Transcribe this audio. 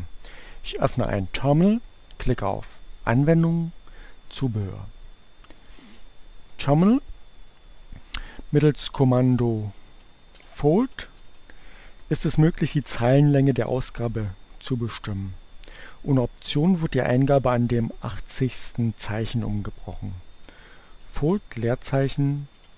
Ich öffne ein Terminal, klicke auf Anwendungen, Zubehör. Terminal mittels Kommando Fold ist es möglich, die Zeilenlänge der Ausgabe zu bestimmen. Ohne Option wird die Eingabe an dem 80. Zeichen umgebrochen. Fold Leerzeichen